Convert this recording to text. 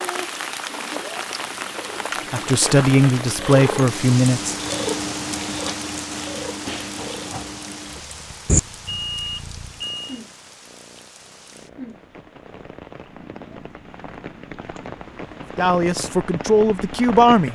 After studying the display for a few minutes, Gallius for control of the Cube army.